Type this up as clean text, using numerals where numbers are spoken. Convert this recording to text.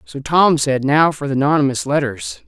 So Tom said, "Now for the anonymous letters."